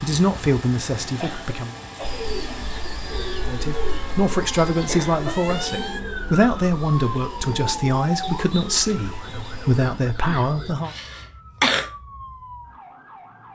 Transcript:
He does not feel the necessity for becoming nor for extravagancies like the thoracic. Without their wonder work to adjust the eyes, we could not see. Without their power, the heart